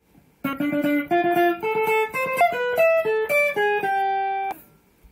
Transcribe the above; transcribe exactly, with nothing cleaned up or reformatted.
(no speech)